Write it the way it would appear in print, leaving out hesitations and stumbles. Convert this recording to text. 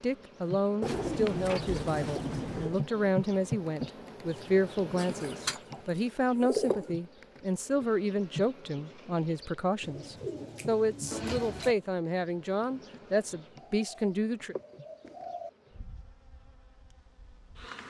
Dick, alone, still held his Bible and looked around him as he went, with fearful glances. But he found no sympathy, and Silver even joked him on his precautions. So it's little faith I'm having, John. That's a beast can do the trick.